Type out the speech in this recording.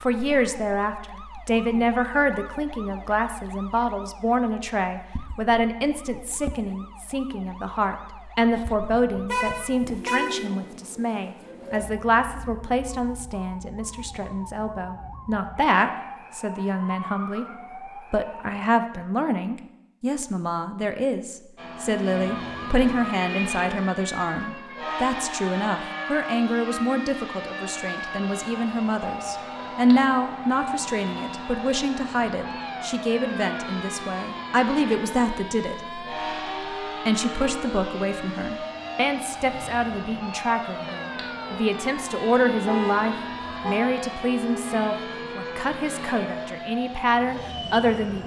For years thereafter, David never heard the clinking of glasses and bottles borne on a tray without an instant sickening sinking of the heart, and the foreboding that seemed to drench him with dismay as the glasses were placed on the stand at Mr. Stretton's elbow. "Not that," said the young man humbly, "but I have been learning." "Yes, Mamma, there is," said Lily, putting her hand inside her mother's arm. That's true enough. Her anger was more difficult of restraint than was even her mother's, and now, not restraining it, but wishing to hide it, she gave it vent in this way. "I believe it was that did it." And she pushed the book away from her. Man steps out of the beaten track of him. If he attempts to order his own life, marry to please himself, or cut his coat after any pattern other than the